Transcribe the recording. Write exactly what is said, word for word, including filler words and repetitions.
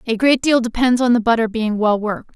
A great deal depends on the butter being well worked.